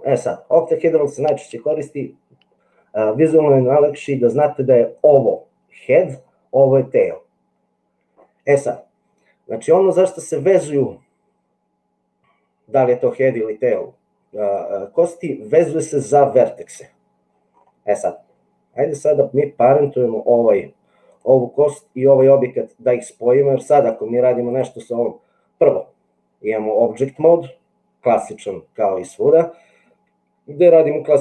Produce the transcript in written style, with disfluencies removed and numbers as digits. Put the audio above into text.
Sad, octahedral se najčešće koristi, vizualno je najlakši da znate da je ovo head, ovo je tail. Sad, znači ono zašto se vezuju, da li je to head ili tail kosti, vezuje se za vertekse. Sad, ajde sad da mi parentujemo ovu kost i ovaj objekat da ih spojimo, jer sad ako mi radimo nešto sa ovom, prvo imamo object mode, klasičan kao i svuda, gde radimo klasičan